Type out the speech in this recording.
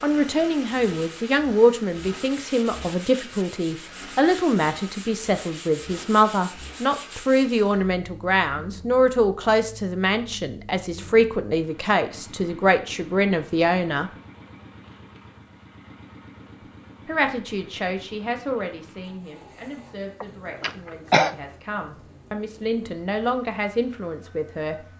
On returning homeward, the young waterman bethinks him of a difficulty, a little matter to be settled with his mother. Not through the ornamental grounds, nor at all close to the mansion, as is frequently the case, to the great chagrin of the owner. Her attitude shows she has already seen him, and observed the direction whence he has come. Miss Linton no longer has influence with her,